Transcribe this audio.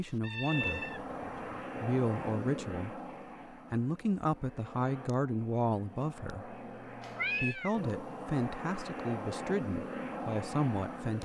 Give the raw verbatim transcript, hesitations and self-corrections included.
of wonder, real or ritual, and looking up at the high garden wall above her, beheld it fantastically bestridden by a somewhat fantastic